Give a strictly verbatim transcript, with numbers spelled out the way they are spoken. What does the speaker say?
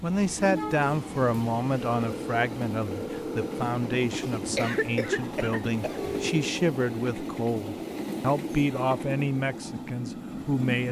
When they sat down for a moment on a fragment of the foundation of some ancient building, she shivered with cold, helped beat off any Mexicans who may